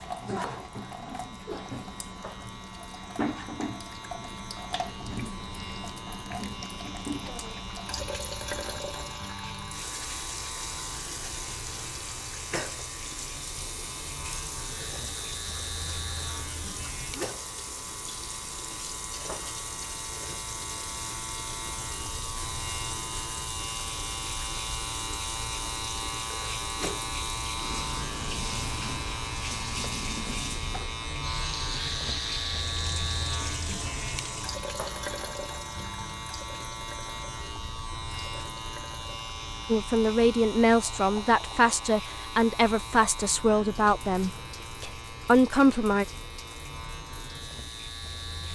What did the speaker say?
From the radiant maelstrom that faster and ever faster swirled about them. Uncompromised